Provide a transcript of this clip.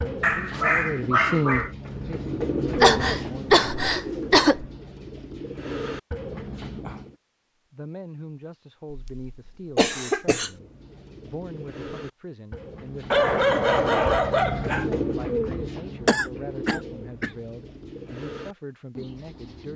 The men whom justice holds beneath a steel fear treachery, born with a public prison and with by his nature, or rather custom, had prevailed, and he suffered from being naked.